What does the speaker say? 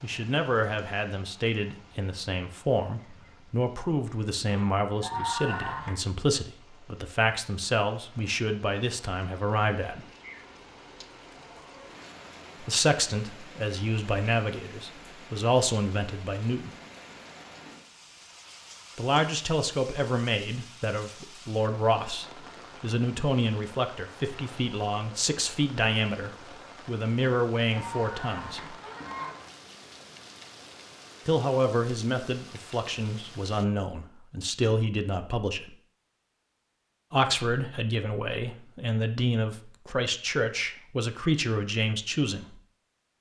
We should never have had them stated in the same form, nor proved with the same marvelous lucidity and simplicity, but the facts themselves we should by this time have arrived at. The sextant, as used by navigators, was also invented by Newton. The largest telescope ever made, that of Lord Rosse, is a Newtonian reflector, 50 feet long, 6 feet diameter, with a mirror weighing 4 tons. Still, however, his method of fluxions was unknown, and still he did not publish it. Oxford had given way, and the Dean of Christ Church was a creature of James' choosing.